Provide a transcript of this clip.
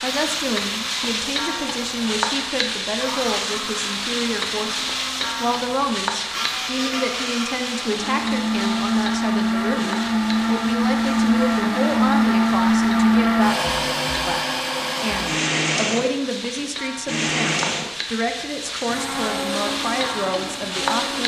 By thus doing, he obtained a position which he could the better hold with his inferior forces, while the Romans, meaning that he intended to attack their camp on that side of the river, would be likely to move their whole army across and to give battle. And, avoiding the busy streets of the town, directed its course toward the more quiet roads of the